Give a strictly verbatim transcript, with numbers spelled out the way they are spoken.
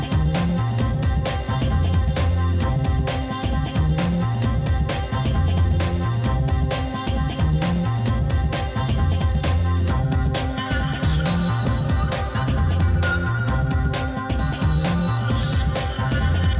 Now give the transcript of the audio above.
(no speech)